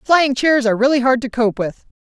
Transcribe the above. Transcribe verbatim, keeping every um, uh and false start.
Flying chairs are really hard to cope with.